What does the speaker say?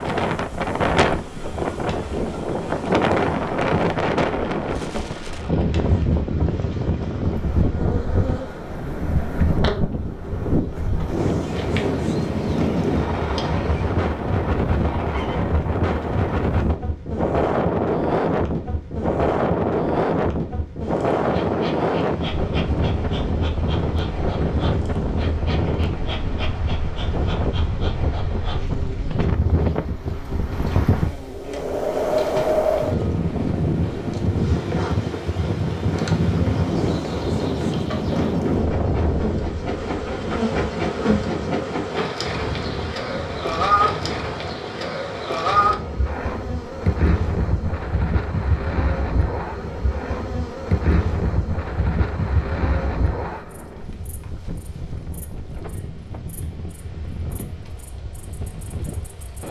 (no speech)